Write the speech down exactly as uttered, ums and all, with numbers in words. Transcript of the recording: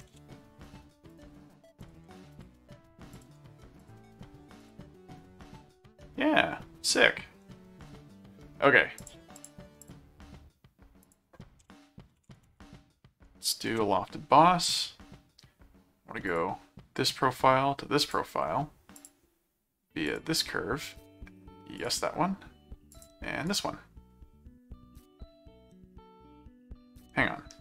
Yeah, sick. Okay. Let's do a lofted boss. I want to go this profile to this profile via this curve. Yes, that one. And this one. Hang on.